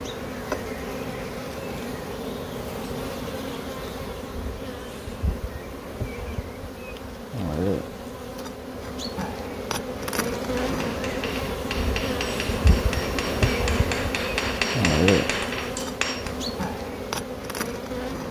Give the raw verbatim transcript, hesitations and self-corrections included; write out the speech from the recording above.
All right.